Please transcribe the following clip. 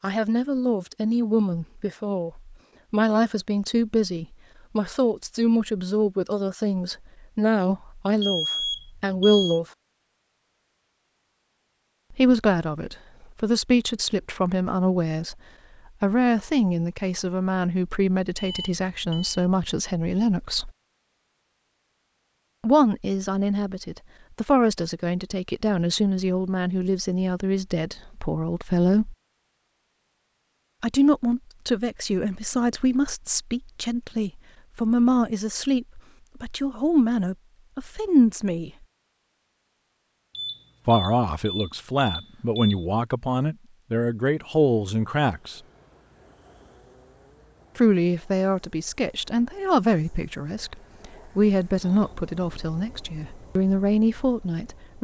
I have never loved any woman before. My life has been too busy, my thoughts too much absorbed with other things. Now I love, and will love." He was glad of it, for the speech had slipped from him unawares, a rare thing in the case of a man who premeditated his actions so much as Henry Lennox. "One is uninhabited. The Foresters are going to take it down as soon as the old man who lives in the other is dead, poor old fellow." "I do not want to vex you, and besides we must speak gently, for mamma is asleep, but your whole manner offends me." Far off it looks flat, but when you walk upon it, there are great holes and cracks. Truly, if they are to be sketched, and they are very picturesque, we had better not put it off till next year, during the rainy fortnight,